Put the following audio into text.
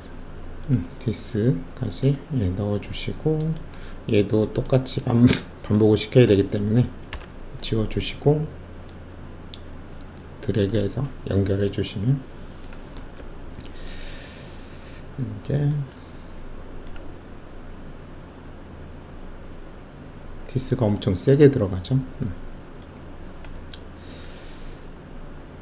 디스까지 넣어주시고, 얘도 똑같이 반복을 시켜야 되기 때문에 지워주시고 드래그해서 연결해 주시면 이게 디스가 엄청 세게 들어가죠.